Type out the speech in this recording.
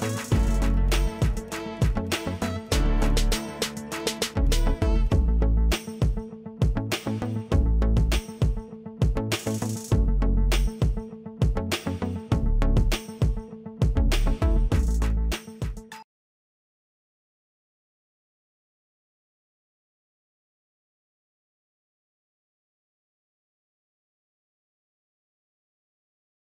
(no speech)